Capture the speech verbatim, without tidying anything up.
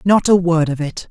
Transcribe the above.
Not a word of it.